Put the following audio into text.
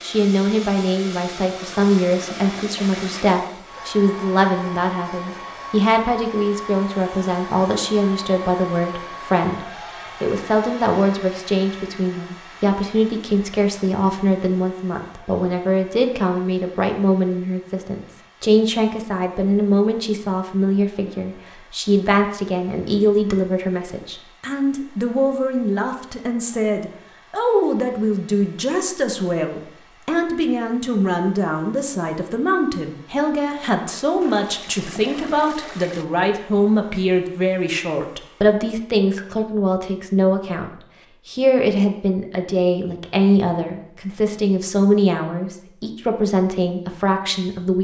She had known him by name and by sight for some years, at least her mother's death. She was 11 when that happened. He had by degrees grown to represent all that she understood by the word friend. It was seldom that words were exchanged between them. The opportunity came scarcely oftener than once a month, but whenever it did come it made a bright moment in her existence. Jane shrank aside, but in a moment she saw a familiar figure. She advanced again and eagerly delivered her message. And the Wolverine laughed and said, "Oh, that will do just as well," and began to run down the side of the mountain. Helga had so much to think about that the ride home appeared very short. But of these things Clerkenwell takes no account. Here it had been a day like any other, consisting of so many hours, each representing a fraction of the week